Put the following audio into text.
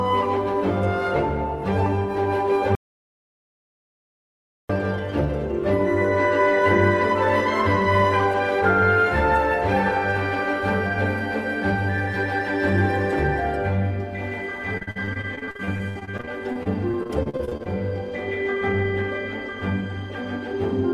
(no speech)